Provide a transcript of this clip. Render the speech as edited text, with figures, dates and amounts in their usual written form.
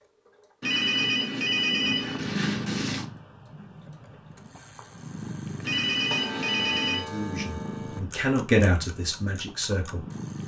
Illusion and cannot get out of this magic circle.